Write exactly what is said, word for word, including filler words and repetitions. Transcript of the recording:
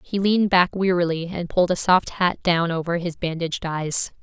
He leaned back wearily and pulled a soft hat down over his bandaged eyes.